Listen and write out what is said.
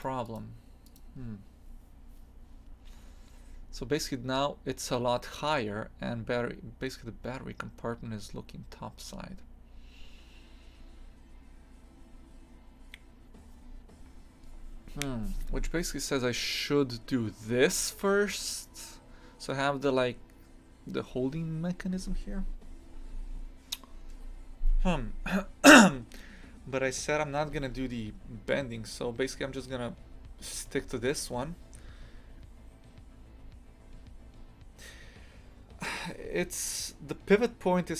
problem. So basically now it's a lot higher, and basically the battery compartment is looking topside. Which basically says I should do this first, so I have the the holding mechanism here. But I said I'm not gonna do the bending, so basically I'm just gonna stick to this one. The pivot point is